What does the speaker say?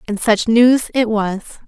And such news it was.